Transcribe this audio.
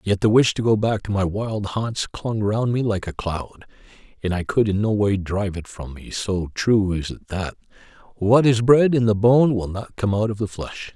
Yet the wish to go back to my wild haunts clung round me like a cloud, and I could in no way drive it from me, so true is it that what is bred in the bone will not come out of the flesh.